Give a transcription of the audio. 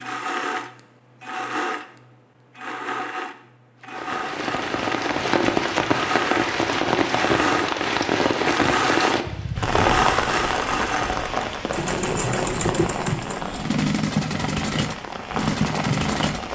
(no speech)